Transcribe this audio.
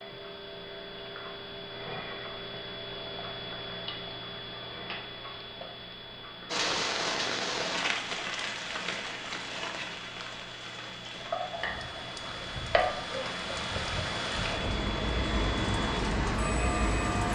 (no speech)